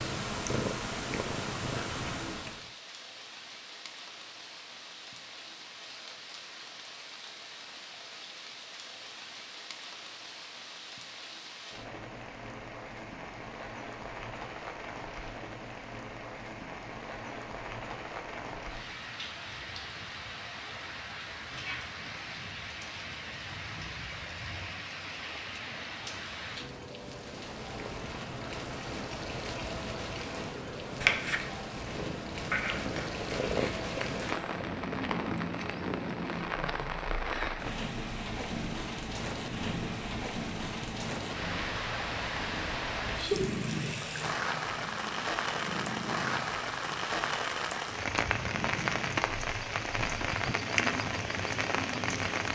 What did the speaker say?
(no speech)